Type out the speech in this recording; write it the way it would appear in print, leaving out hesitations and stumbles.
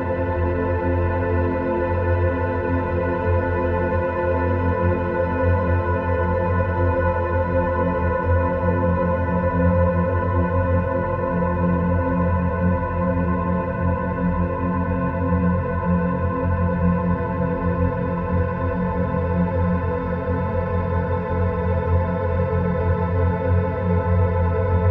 (no speech)